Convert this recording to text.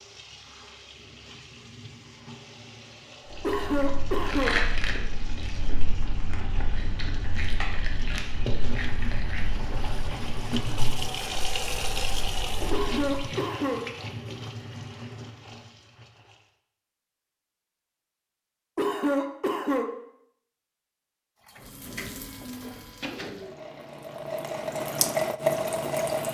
(no speech)